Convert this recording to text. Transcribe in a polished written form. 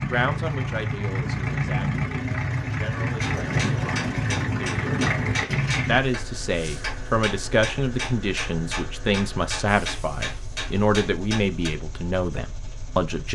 grounds on which ideal is exactly general is that is to say, from a discussion of the conditions which things must satisfy, in order that we may be able to know them. Knowledge of